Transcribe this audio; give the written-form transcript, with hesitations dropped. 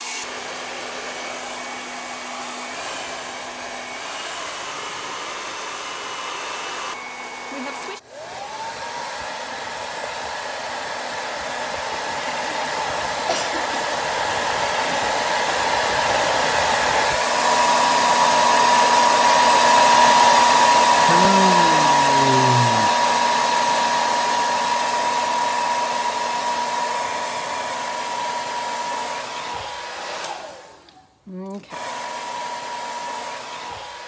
We have switched. Okay.